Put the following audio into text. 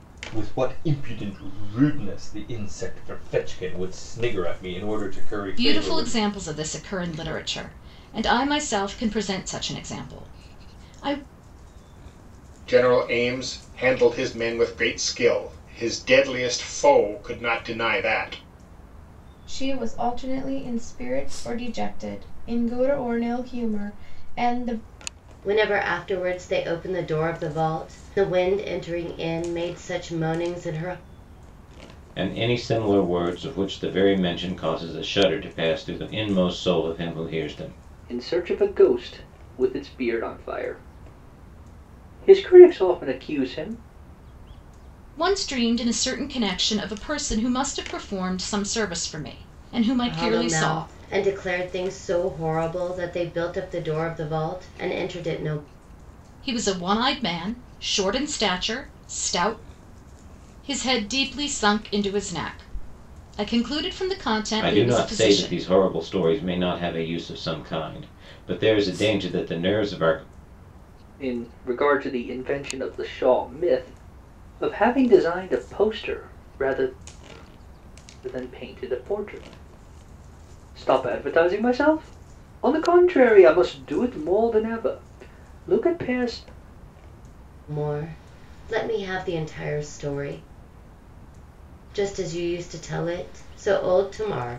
With what impudent rudeness the insect Ferfetchkin would snigger at me in order to curry favor. Beautiful examples of this occur in literature, and I myself can present such an example. General Ames handled his men with great skill. His deadliest foe could not deny that. She was alternately in spirits or dejected, in good or ill humor, and whenever afterwards they opened the door of the vault, the wind entering in made such moanings in her, and any similar words of which the very mention causes a shudder to pass through the inmost soul of him who hears them. In search of a ghost with its beard on fire. His critics often accuse him. Once dreamed in a certain connection of a person who must have performed some service for me, and whom I clearly saw, and declared things so horrible that they built up the door of the vault and entered it no. He was a one-eyed man, short in stature, stout, his head deeply sunk into his neck. I concluded from the content that he was a physician. I do not say that these horrible stories may not have a use of some kind, but there is a danger that the nerves of our... In regard to the invention of the Shaw myth, of having designed a poster rather than painted a portrait. Stop advertising myself? On the contrary, I must do it more than ever. Look at Pear's... More. Let me have the entire story. Just as you used to tell it, so old Tamar.